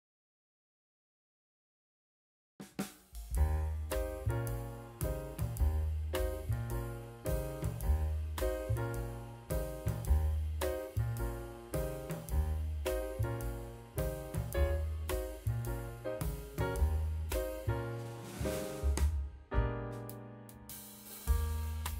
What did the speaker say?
(no speech)